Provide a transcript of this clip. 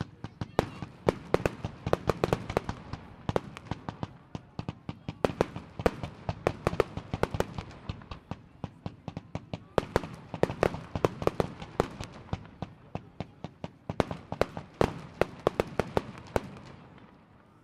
(no speech)